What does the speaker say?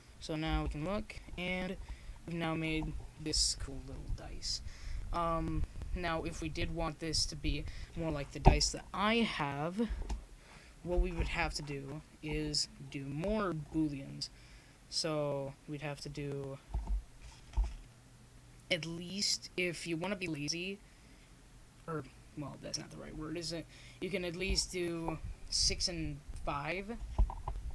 So now we can look, and we've now made this cool little dice. Now if we did want this to be more like the dice that I have, what we would have to do is do more booleans. So we'd have to do, at least, if you want to be lazy, or, well, that's not the right word, is it? You can at least do 6 and 5,